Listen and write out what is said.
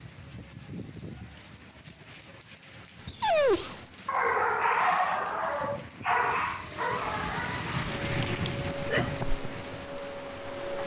(no speech)